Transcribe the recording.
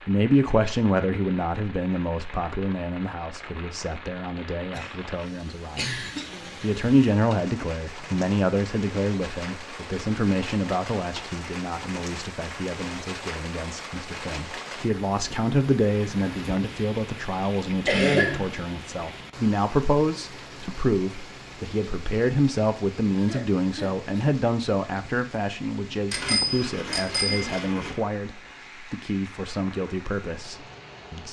It may be a question whether he would not have been the most popular man in the House could he have sat there on the day after the telegrams arrived. The Attorney General had declared, and many others had declared with him, that this information about the latchkey did not in the least affect the evidence as given against Mr. Finn. He had lost count of the days and had begun to feel that the trial was an eternity of torturing itself. He now proposed to prove that he had prepared himself with the means of doing so, and had done so after a fashion which is conclusive as to his having required the key for some guilty purpose.